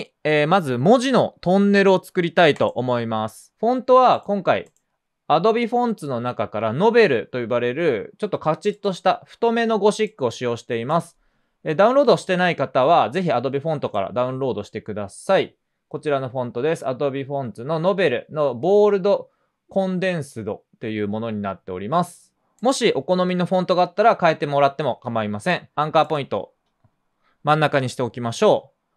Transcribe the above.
まず文字のトンネルを作りたいと思います。フォントは今回、Adobe Fonts の中からノベルと呼ばれるちょっとカチッとした太めのゴシックを使用しています。ダウンロードしてない方はぜひ Adobe Font からダウンロードしてください。こちらのフォントです。Adobe Fonts のノベルのボールドコンデンスドというものになっております。もしお好みのフォントがあったら変えてもらっても構いません。アンカーポイント真ん中にしておきましょう。